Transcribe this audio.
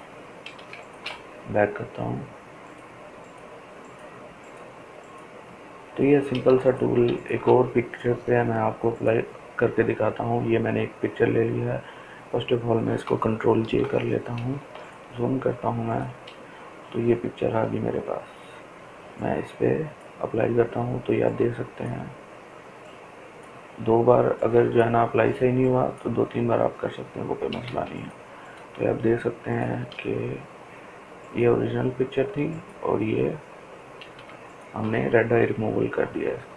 Back करता हूँ। तो ये सिंपल सा टूल एक और पिक्चर पे मैं आपको अप्लाई करके दिखाता हूँ। ये मैंने एक पिक्चर ले लिया है। फर्स्ट ऑफ ऑल मैं इसको कंट्रोल J कर लेता हूँ, जूम करता हूँ मैं, तो ये पिक्चर आ गई मेरे पास। मैं इस पर अप्लाई करता हूँ तो ये आप देख सकते हैं 2 बार अगर जो है ना अप्लाई सही नहीं हुआ तो 2-3 बार आप कर सकते हैं, वो कोई मसला नहीं है। तो आप देख सकते हैं कि ये ओरिजिनल पिक्चर थी और ये हमने रेड आई रिमूवल कर दिया है।